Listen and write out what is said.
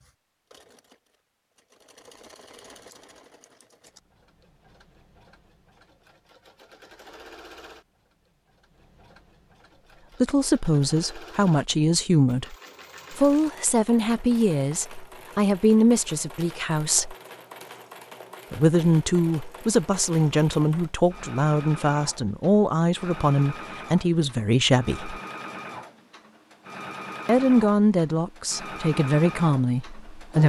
Little supposes how much he is humoured. Full 7 happy years, I have been the mistress of Bleak House. The Witherden, too, was a bustling gentleman who talked loud and fast, and all eyes were upon him, and he was very shabby. Ed and Gone Dedlocks take it very calmly, and have